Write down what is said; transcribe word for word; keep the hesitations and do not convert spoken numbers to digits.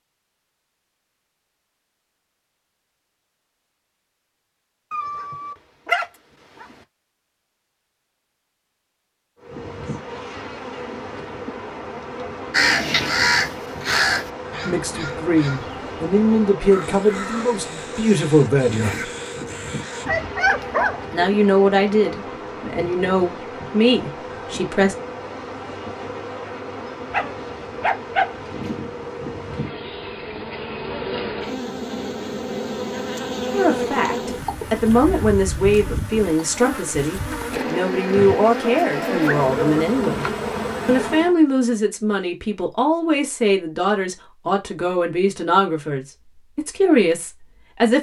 Mixed with green, and inland appeared covered with the most beautiful verdure. Now you know what I did, and you know me. She pressed... For a fact, at the moment when this wave of feelings struck the city, nobody knew or cared who were aldermen anyway. When a family loses its money, people always say the daughters ought to go and be stenographers. It's curious, as if